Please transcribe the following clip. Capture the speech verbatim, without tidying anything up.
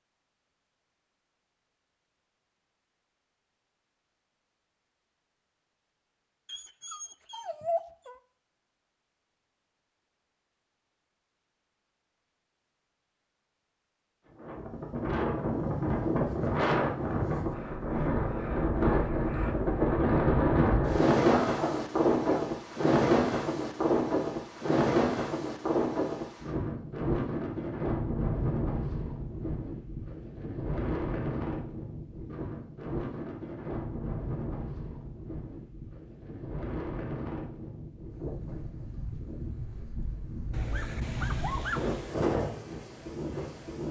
(no speech)